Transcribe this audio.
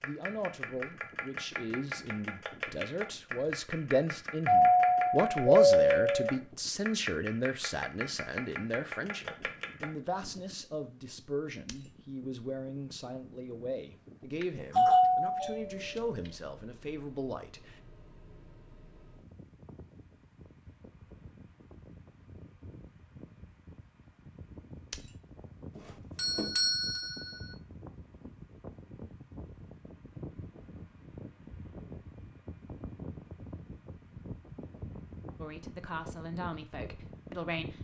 The unutterable which is in the desert was condensed in him. What was there to be censured in their sadness and in their friendship? In the vastness of dispersion he was wearing silently away. It gave him an opportunity to show himself in a favorable light. To the castle and army folk. It'll rain.